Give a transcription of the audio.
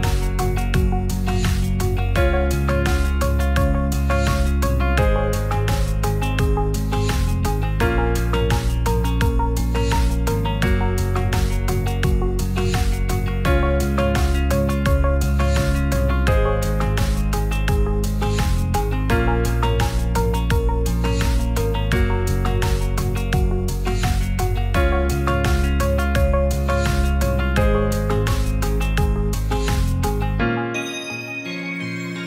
(no speech)